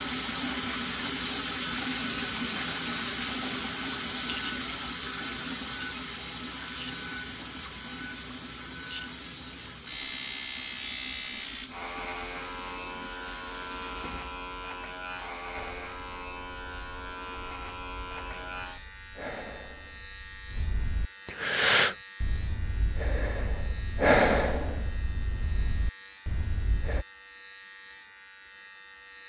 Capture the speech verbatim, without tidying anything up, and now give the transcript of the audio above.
(no speech)